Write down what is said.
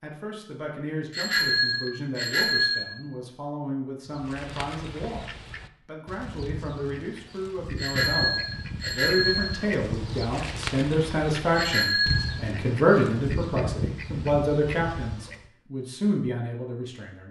At first, the Buccaneers jumped to the conclusion that Wolverstone was following with some red bodies of water, but gradually, from the reduced crew of the Arabella, a very different tale leaked out to extend their satisfaction and converted into perplexity. The Blood's other captains would soon be unable to restrain their